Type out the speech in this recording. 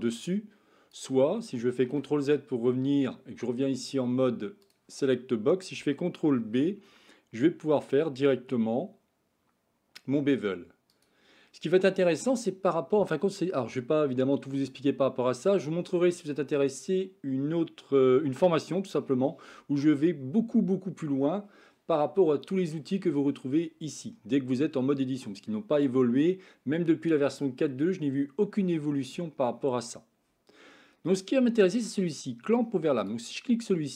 dessus, soit si je fais CTRL Z pour revenir et que je reviens ici en mode Select Box, si je fais CTRL B, je vais pouvoir faire directement mon bevel. Ce qui va être intéressant, c'est par rapport, enfin, alors je ne vais pas évidemment tout vous expliquer par rapport à ça, je vous montrerai, si vous êtes intéressé, une formation tout simplement, où je vais beaucoup plus loin par rapport à tous les outils que vous retrouvez ici, dès que vous êtes en mode édition, parce qu'ils n'ont pas évolué, même depuis la version 4.2, je n'ai vu aucune évolution par rapport à ça. Donc ce qui va m'intéresser, c'est celui-ci, Clamp Overlap. Donc si je clique celui-ci,